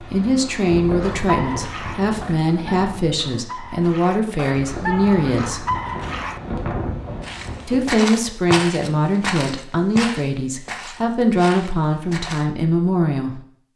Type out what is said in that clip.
In his train were the Tritons, half men, half fishes, and the water fairies, the Nereids. 2 famous springs at modern Crete on the Euphrates have been drawn upon from time immemorial.